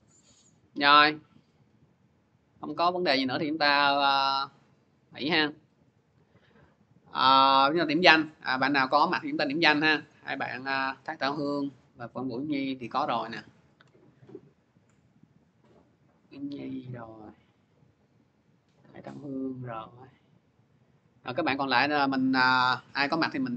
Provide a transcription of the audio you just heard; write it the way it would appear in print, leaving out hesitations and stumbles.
Rồi, không có vấn đề gì nữa thì chúng ta nghỉ ha. Chúng ta điểm danh, bạn nào có mặt thì chúng ta điểm danh ha. Hai bạn Thác Thảo Hương và Quang Vũ Nhi thì có rồi nè. Nhi rồi, Thác Thảo Hương rồi. Các bạn còn lại là mình ai có mặt thì mình